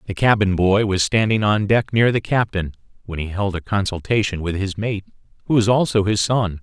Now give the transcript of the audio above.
The cabin boy was standing on deck near the captain when he held a consultation with his mate, who was also his son.